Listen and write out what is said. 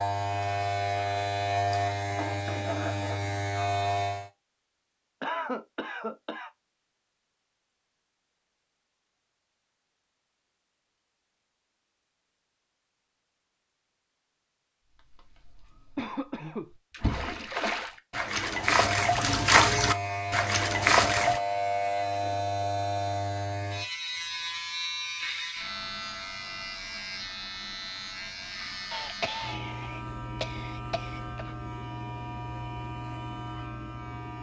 (no speech)